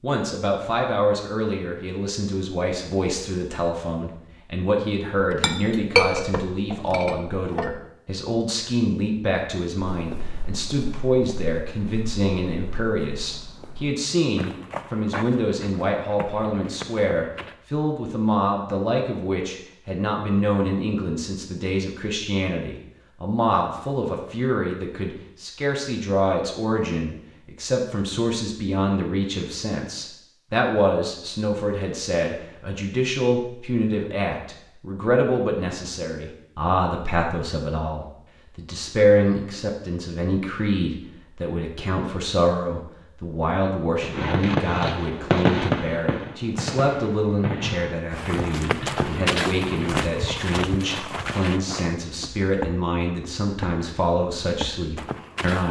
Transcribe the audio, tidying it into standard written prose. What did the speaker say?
Once, about 5 hours earlier, he had listened to his wife's voice through the telephone, and what he had heard had nearly caused him to leave all and go to her. His old scheme leaped back to his mind, and stood poised there, convincing and imperious. He had seen, from his windows in Whitehall Parliament Square, filled with a mob the like of which had not been known in England since the days of Christianity, a mob full of a fury that could scarcely draw its origin except from sources beyond the reach of sense. That was, Snowford had said, a judicial, punitive act, regrettable but necessary. Ah, the pathos of it all. The despairing acceptance of any creed that would account for sorrow, the wild worship of any god who had claimed to bear it. She had slept a little in her chair that afternoon, and had awakened with that strange, cleansed sense of spirit and mind that sometimes follows such sleep. Her eyes